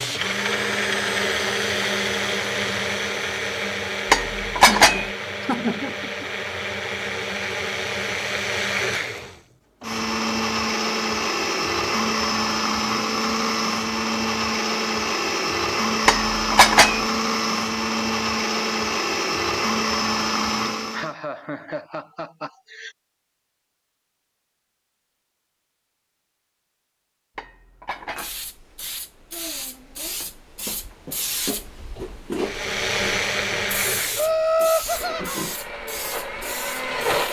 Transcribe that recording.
(no speech)